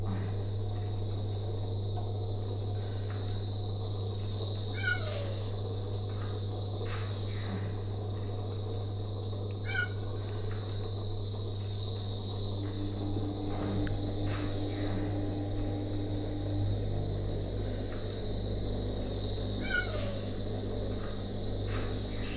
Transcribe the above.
(no speech)